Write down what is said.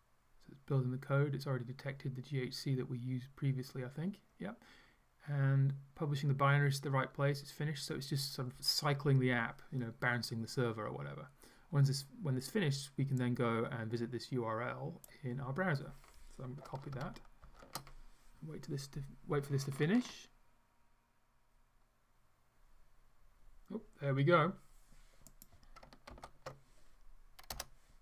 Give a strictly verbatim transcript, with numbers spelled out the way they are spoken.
So it's building the code. It's already detected the G H C that we used previously, I think. Yep. And publishing the binaries to the right place. It's finished. So it's just sort of cycling the app, you know, bouncing the server or whatever. Once this, when this finished, we can then go and visit this U R L in our browser. So I'm going to copy that. Wait to this to wait for this to finish. Oh, there we go.